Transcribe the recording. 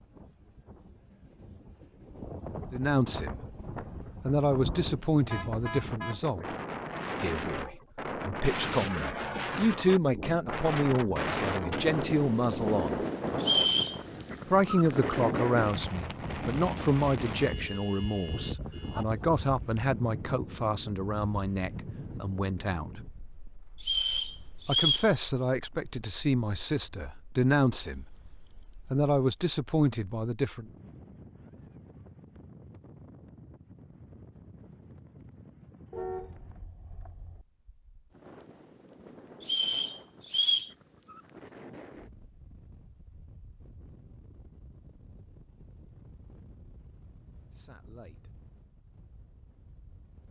denounce him, and that I was disappointed by the different result. Dear boy, and pitched comrade, you two may count upon me always, having a genteel muzzle on. Breaking of the clock aroused me, but not from my dejection or remorse, and I got up and had my coat fastened around my neck and went out. I confess that I expected to see my sister, denounce him, and that I was disappointed by the different sat late.